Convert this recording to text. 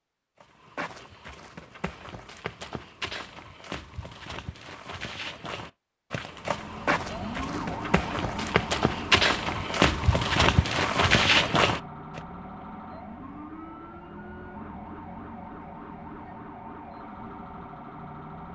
(no speech)